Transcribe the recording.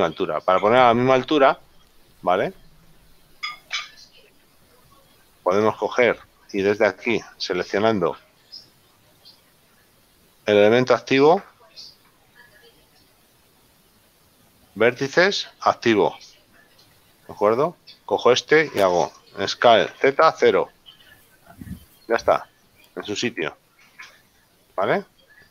altura. Para poner a la misma altura, ¿vale? Podemos coger y desde aquí, seleccionando el elemento activo, vértices, activo, ¿de acuerdo? Cojo este y hago Scale Z 0. Ya está, en su sitio, ¿vale?